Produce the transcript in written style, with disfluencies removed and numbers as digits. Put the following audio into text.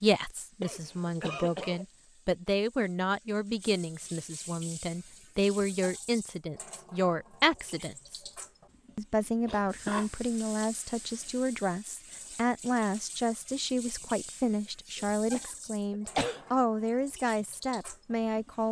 Yes, Mrs. Munger broke in, but they were not your beginnings, Mrs. Wormington. They were your incidents, your accidents. Buzzing about her and putting the last touches to her dress. At last, just as she was quite finished, Charlotte exclaimed, "Oh, there is Guy's step. May I call